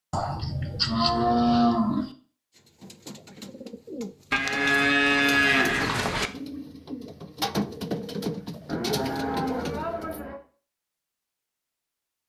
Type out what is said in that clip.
(no speech)